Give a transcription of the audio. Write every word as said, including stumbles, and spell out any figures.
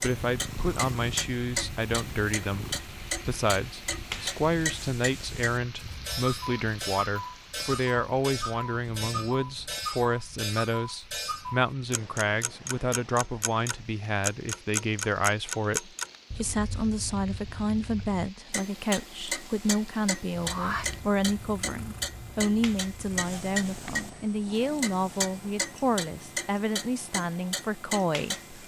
but if I put on my shoes, I don't dirty them. Besides, squires to knights errant mostly drink water, for they are always wandering among woods, forests, and meadows, mountains and crags, without a drop of wine to be had if they gave their eyes for it. He sat on the side of a kind of a bed, like a couch, with no canopy over it, or any covering, only made to lie down upon. In the Yale novel we had Corliss, evidently standing for coy.